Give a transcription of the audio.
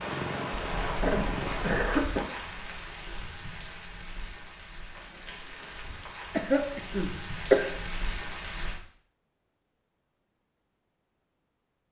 (no speech)